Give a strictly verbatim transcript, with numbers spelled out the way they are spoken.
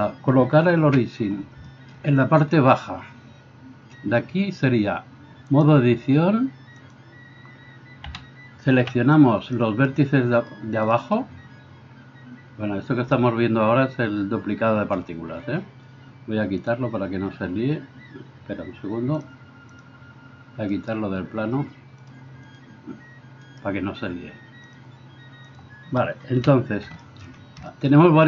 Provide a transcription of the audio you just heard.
Colocar el origen en la parte baja de aquí sería modo edición, seleccionamos los vértices de, de abajo. Bueno, esto que estamos viendo ahora es el duplicado de partículas, ¿eh? Voy a quitarlo para que no se líe. Espera un segundo, voy a quitarlo del plano para que no se líe. Vale, entonces tenemos varios